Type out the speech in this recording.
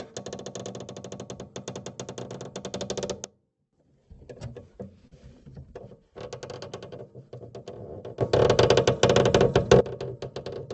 (no speech)